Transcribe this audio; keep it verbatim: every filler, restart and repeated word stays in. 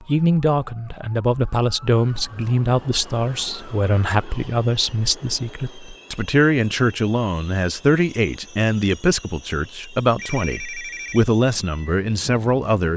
Evening darkened, and above the palace domes gleamed out the stars, where unhappily others missed the secret. Presbyterian Church alone has thirty-eight, and the Episcopal Church about twenty, with a less number in several other